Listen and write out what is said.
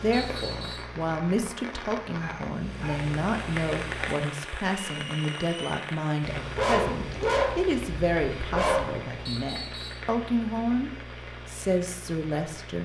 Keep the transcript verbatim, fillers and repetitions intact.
Therefore, while Mister Tulkinghorn may not know what is passing in the Dedlock mind at present, it is very possible that Ned Tulkinghorn, says Sir Leicester,